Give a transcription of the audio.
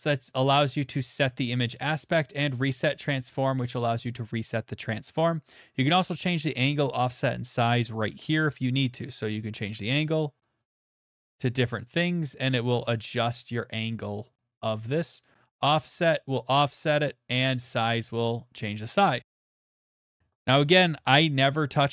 that allows you to set the image aspect, and reset transform, which allows you to reset the transform. You can also change the angle, offset, and size right here if you need to. So you can change the angle to different things and it will adjust your angle of this. Offset will offset it, and size will change the size. Now again, I never touch